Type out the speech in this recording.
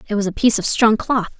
It was a piece of strong cloth.